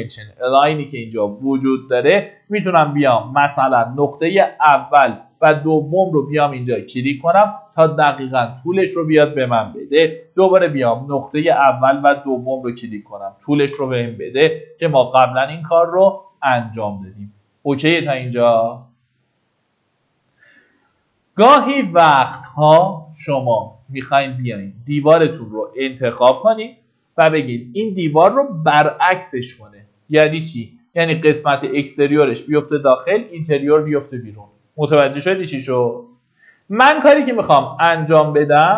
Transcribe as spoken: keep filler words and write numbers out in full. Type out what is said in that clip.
لاینی که اینجا وجود داره میتونم بیام مثلا نقطه اول و دوم رو بیام اینجا کلیک کنم تا دقیقاً طولش رو بیاد به من بده. دوباره بیام نقطه اول و دوم رو کلیک کنم طولش رو بهم بده که ما قبلا این کار رو انجام دادیم. اوکی تا اینجا؟ گاهی وقتها شما میخواین بیاین دیوارتون رو انتخاب کنید و بگید این دیوار رو برعکسش کنه. یعنی چی؟ یعنی قسمت اکستریورش بیفته داخل، اینتریور بیفته بیرون. متوجه شدی چی شو؟ من کاری که میخوام انجام بدم